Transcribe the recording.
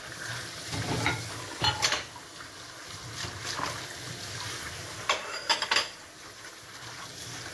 (no speech)